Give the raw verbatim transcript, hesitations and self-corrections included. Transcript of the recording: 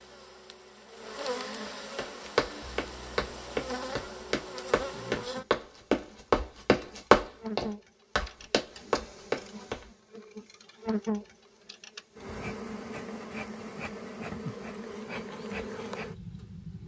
(no speech)